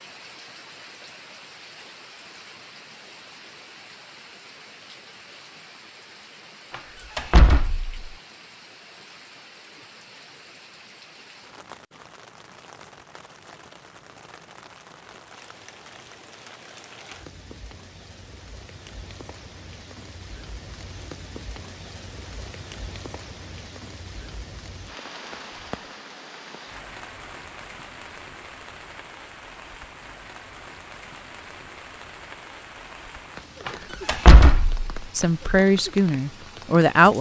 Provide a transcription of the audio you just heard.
Some prairie schooner, or the outlaw.